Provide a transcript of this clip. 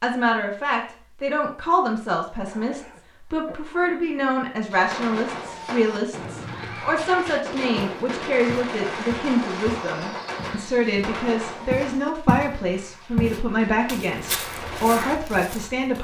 As a matter of fact, they don't call themselves pessimists, but prefer to be known as rationalists, realists, or some such name which carries with it the hint of wisdom. Inserted because there is no fireplace for me to put my back against, or hearthrug to stand upon.